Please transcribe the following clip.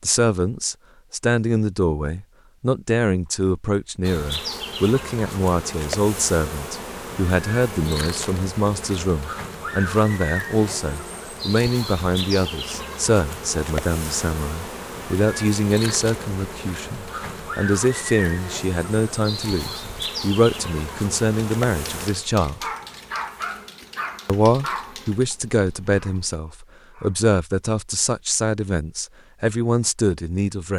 The servants, standing in the doorway, not daring to approach nearer, were looking at Noirtier's old servant, who had heard the noise from his master's room, and run there also, remaining behind the others. "Sir," said Madame de Saint-Méry, without using any circumlocution, and as if fearing she had no time to lose, "you wrote to me concerning the marriage of this child." Noir, who wished to go to bed himself, observed that after such sad events, everyone stood in need of rest.